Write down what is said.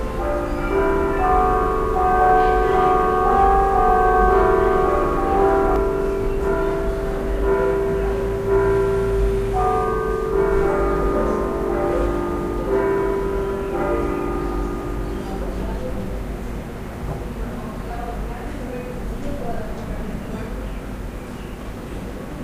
(no speech)